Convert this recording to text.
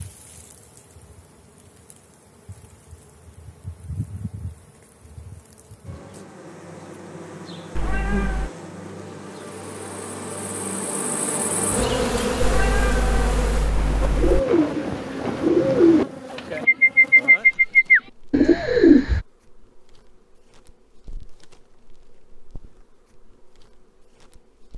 (no speech)